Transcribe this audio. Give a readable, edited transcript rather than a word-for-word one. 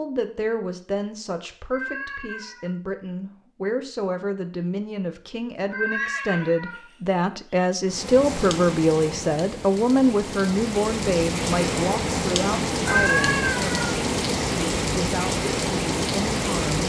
that there was then such perfect peace in Britain wheresoever the dominion of King Edwin extended, that, as is still proverbially said, a woman with her newborn babe might walk throughout the island without receiving any harm